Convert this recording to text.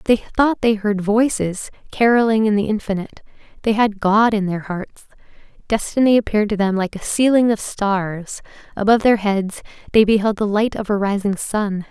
They thought they heard voices caroling in the infinite. They had God in their hearts. Destiny appeared to them like a ceiling of stars. Above their heads, they beheld the light of a rising sun.